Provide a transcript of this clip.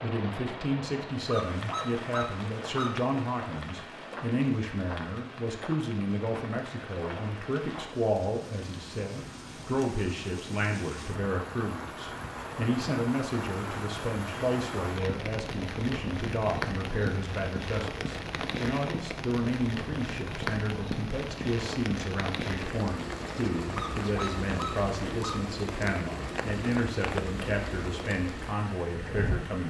But in 1567 it happened that Sir John Hawkins, an English mariner, was cruising in the Gulf of Mexico when a terrific squall, as he said, drove his ships landward to Veracruz, and he sent a messenger to the Spanish viceroy there asking permission to dock and repair his battered vessels. In August, the remaining 3 ships entered the tempestuous seas around Cape Horn, to let his men cross the Isthmus of Panama and intercept and capture the Spanish convoy of treasure coming